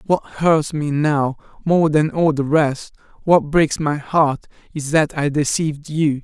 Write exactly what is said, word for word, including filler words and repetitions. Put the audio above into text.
What hurts me now more than all the rest, what breaks my heart, is that I deceived you.